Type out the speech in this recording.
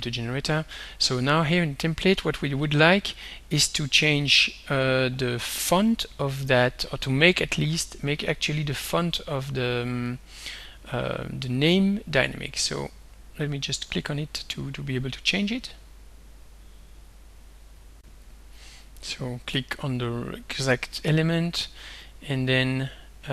the generator. So now here in template, what we would like is to change the font of that, or to make actually the font of the name dynamic. So let me just click on it to be able to change it. So click on the exact element and then